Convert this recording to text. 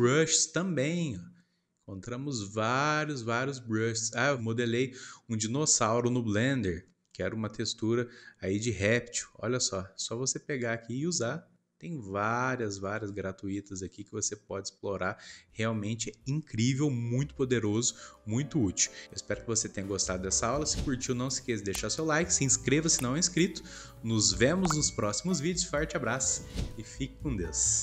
brushes também, ó. Encontramos vários brushes. Ah, eu modelei um dinossauro no Blender, que era uma textura aí de réptil. Olha só você pegar aqui e usar. Tem várias gratuitas aqui que você pode explorar. Realmente é incrível, muito poderoso, muito útil. Eu espero que você tenha gostado dessa aula. Se curtiu, não se esqueça de deixar seu like, se inscreva se não é inscrito. Nos vemos nos próximos vídeos. Forte abraço e fique com Deus.